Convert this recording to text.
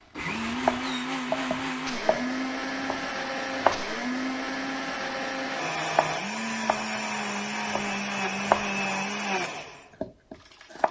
(no speech)